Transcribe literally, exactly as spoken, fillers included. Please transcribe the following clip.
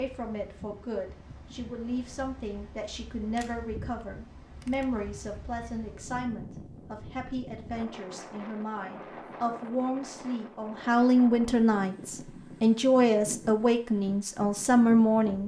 from it for good, she would leave something that she could never recover, memories of pleasant excitement, of happy adventures in her mind, of warm sleep on howling winter nights, and joyous awakenings on summer mornings.